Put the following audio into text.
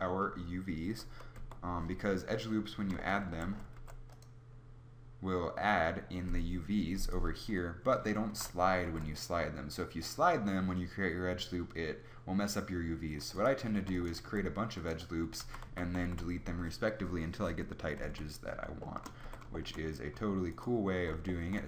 our UVs, because edge loops, when you add them, will add in the UVs over here, but they don't slide when you slide them. So if you slide them when you create your edge loop, it will mess up your UVs. So what I tend to do is create a bunch of edge loops and then delete them respectively until I get the tight edges that I want, which is a totally cool way of doing it,